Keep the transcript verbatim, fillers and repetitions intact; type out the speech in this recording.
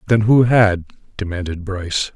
Then who had? Demanded Bryce.